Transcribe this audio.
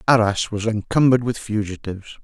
Arras was encumbered with fugitives.